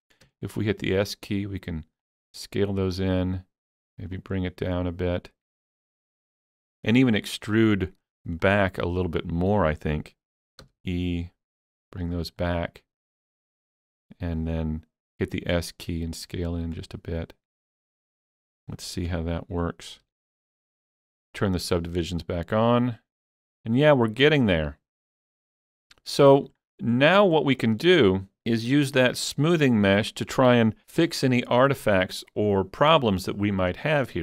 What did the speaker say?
If we hit the S key, we can scale those in, maybe bring it down a bit, and even extrude back a little bit more, I think. E, bring those back, and then hit the S key and scale in just a bit. Let's see how that works. Turn the subdivisions back on, and yeah, we're getting there. So now what we can do is use that smoothing mesh to try and fix any artifacts or problems that we might have here.